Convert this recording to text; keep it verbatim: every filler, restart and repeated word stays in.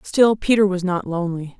Still, Peter was not lonely.